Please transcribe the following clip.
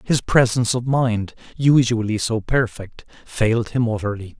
His presence of mind, usually so perfect, failed him utterly.